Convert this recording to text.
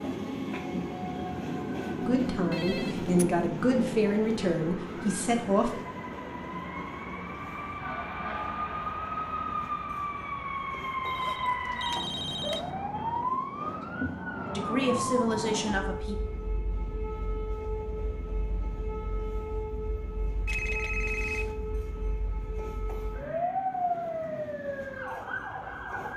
good time and got a good fare in return, he set off degree of civilization of a people.